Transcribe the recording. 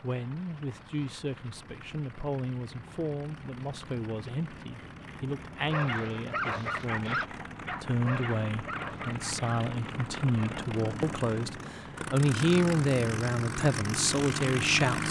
When, with due circumspection, Napoleon was informed that Moscow was empty, he looked angrily at his informant, turned away, and silently continued to walk. All closed, only here and there around the tavern solitary shouts